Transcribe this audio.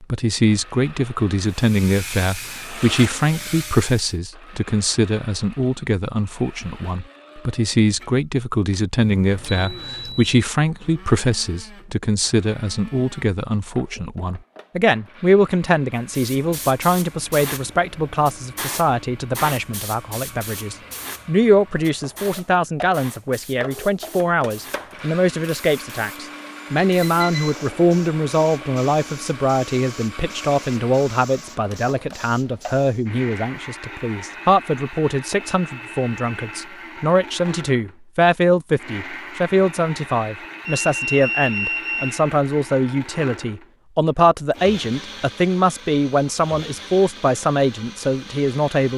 but he sees great difficulties attending the affair, which he frankly professes to consider as an altogether unfortunate one. But he sees great difficulties attending the affair, which he frankly professes to consider as an altogether unfortunate one. Again, we will contend against these evils by trying to persuade the respectable classes of society to the banishment of alcoholic beverages. New York produces 40,000 gallons of whiskey every 24 hours, and the most of it escapes the tax. Many a man who had reformed and resolved on a life of sobriety has been pitched off into old habits by the delicate hand of her whom he was anxious to please. Hartford reported 600 reformed drunkards, Norwich 72, Fairfield 50, Sheffield 75. Necessity of end, and sometimes also utility. On the part of the agent, a thing must be when someone is forced by some agent so that he is not able